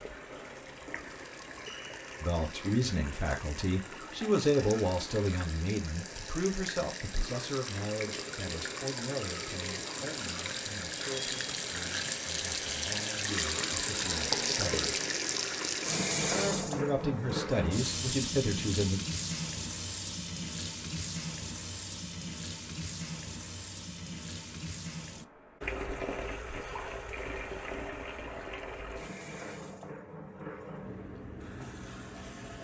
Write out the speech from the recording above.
Galt's reasoning faculty, she was able, while still a young maiden, to prove herself the possessor of knowledge that is ordinarily obtained only from maturity of mind and after long years of systematic study. Without interrupting her studies, which had hitherto been the